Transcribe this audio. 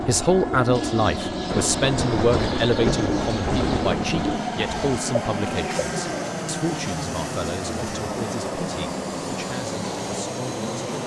His whole adult life was spent in the work of elevating the common people by cheap yet wholesome publications. Misfortunes of our fellows often causes pity, which has a strong